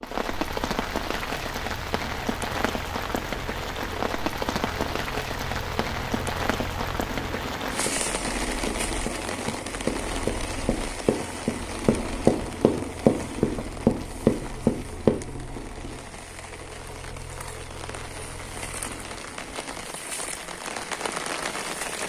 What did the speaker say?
(no speech)